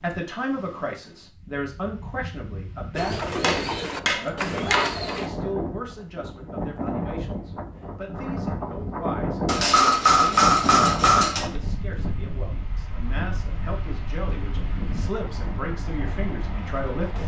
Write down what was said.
At the time of a crisis, there is unquestionably a bad retribution, a still worse adjustment of their valuations. But these are the old whys and the scarcity of wealth. A mass of helpless jelly which slips and breaks through your fingers if you try to lift it.